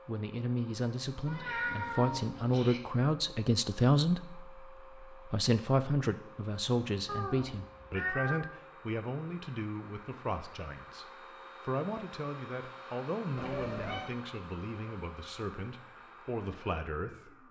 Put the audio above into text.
When the enemy is undisciplined and fights in unordered crowds against 1,000, I send 500 of our soldiers and beat him. At present, we have only to do with the frost giants. For I want to tell you that, although no one now thinks of believing about the serpent or the flat earth,